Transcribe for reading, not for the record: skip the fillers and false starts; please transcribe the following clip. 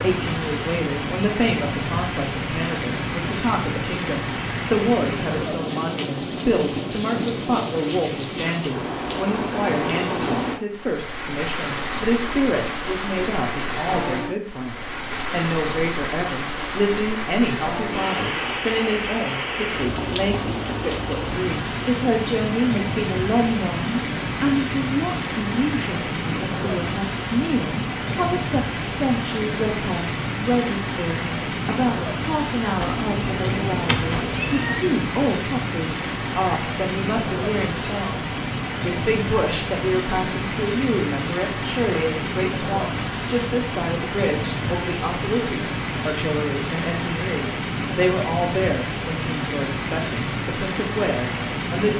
18 years later, when the fame of the conquest of Canada was the talk of the kingdom, the Wards had a stone monument built to mark the spot where Wolfe was standing when the squire handed him his first commission. But his spirit was made up of all their good points, and no braver ever lived in any healthy body than in his own sickly, lanky 6'3". "If her journey has been a long one, and it is not unusual that for your next meal have a substantial repast ready for her about half an hour after her arrival, with tea or coffee." "Ah, then we must be nearing the town. This big bush that we were passing through, you remember it, surely, it's the great swamp just this side of the bridge over the Ossawippi. Artillery and engineers, they were all there when King George II, the Prince of Wales, and the